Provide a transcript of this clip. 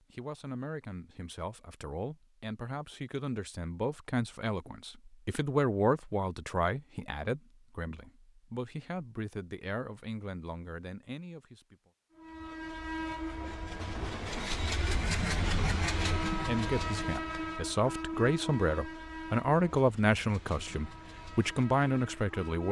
He was an American himself, after all, and perhaps he could understand both kinds of eloquence. If it were worthwhile to try, he added, grimly. But he had breathed the air of England longer than any of his people. And get his hat, a soft grey sombrero, an article of national costume, which combined unexpectedly